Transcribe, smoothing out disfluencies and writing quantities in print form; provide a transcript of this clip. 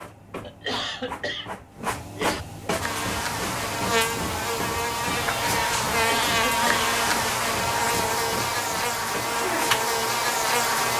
(no speech)